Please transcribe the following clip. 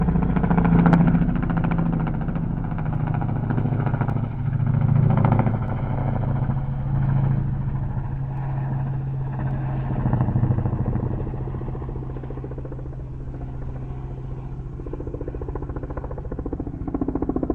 (no speech)